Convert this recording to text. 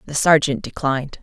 The sergeant declined.